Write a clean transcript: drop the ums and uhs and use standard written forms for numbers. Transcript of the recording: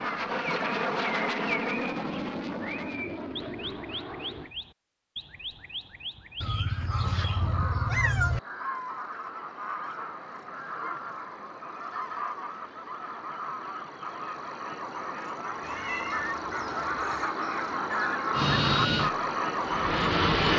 (no speech)